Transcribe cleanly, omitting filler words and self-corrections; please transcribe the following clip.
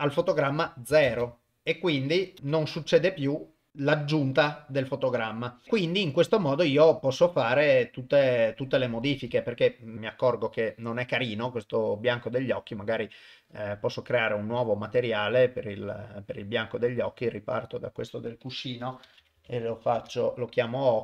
al fotogramma 0 e quindi non succede più l'aggiunta del fotogramma. Quindi in questo modo io posso fare tutte le modifiche, perché mi accorgo che non è carino questo bianco degli occhi. Magari posso creare un nuovo materiale per il bianco degli occhi. Riparto da questo del cuscino e lo chiamo